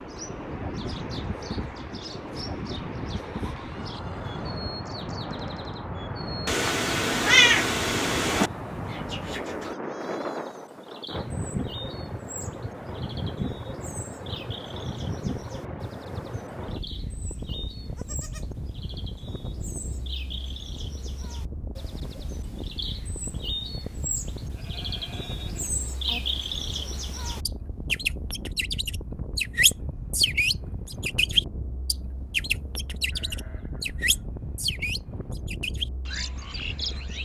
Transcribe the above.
(no speech)